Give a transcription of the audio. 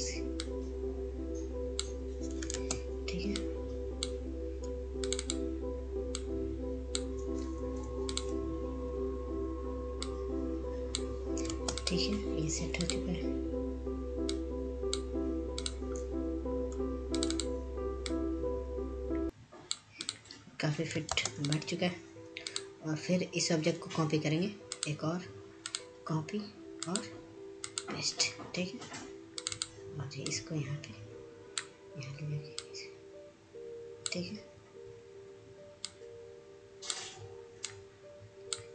ठीक है। ठीक है, ये सेट हो चुका है। काफ़ी फिट बैठ चुका है। और फिर इस ऑब्जेक्ट को कॉपी करेंगे, एक और कॉपी और पेस्ट। ठीक है, और इसको यहाँ पे यहाँ ले जाके, ठीक है।